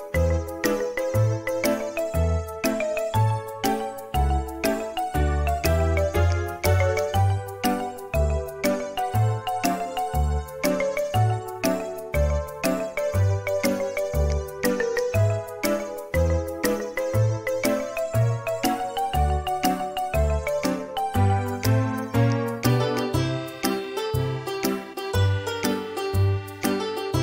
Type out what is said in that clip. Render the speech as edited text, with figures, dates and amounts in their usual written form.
(no speech)